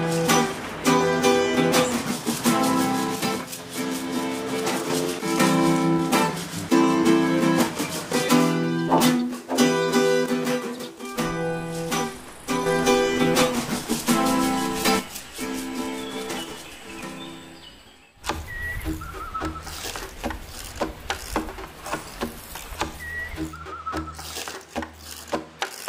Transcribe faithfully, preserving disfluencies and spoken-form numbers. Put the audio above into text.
(no speech)